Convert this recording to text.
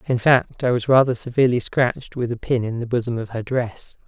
In fact, I was rather severely scratched with a pin in the bosom of her dress.